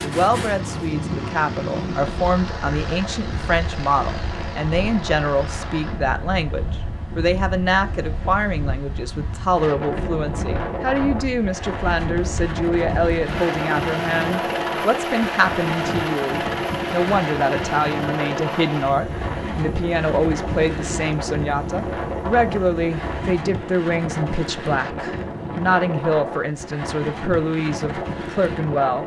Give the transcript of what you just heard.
Well-bred Swedes of the capital are formed on the ancient French model, and they in general speak that language, for they have a knack at acquiring languages with tolerable fluency. "How do you do, Mr. Flanders?" said Julia Elliott, holding out her hand. "What's been happening to you? No wonder that Italian remained a hidden art, and the piano always played the same sonata. Regularly, they dipped their wings in pitch black. Notting Hill, for instance, or the Purloise of Clerkenwell.